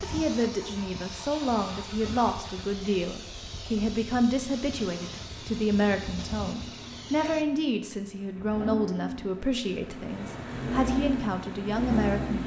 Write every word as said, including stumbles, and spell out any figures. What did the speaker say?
He had lived at Geneva so long that he had lost a good deal. He had become dishabituated to the American tone. Never indeed, since he had grown old enough to appreciate things, had he encountered a young American